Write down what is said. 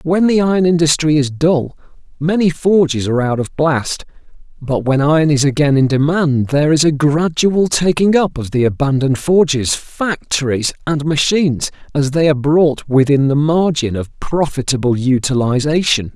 When the iron industry is dull, many forges are out of blast, but when iron is again in demand, there is a gradual taking up of the abandoned forges, factories and machines as they are brought within the margin of profitable utilisation.